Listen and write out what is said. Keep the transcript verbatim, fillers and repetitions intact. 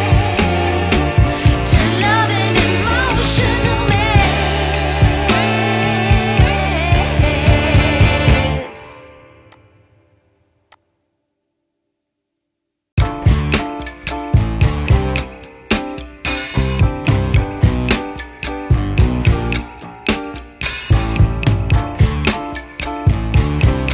(no speech)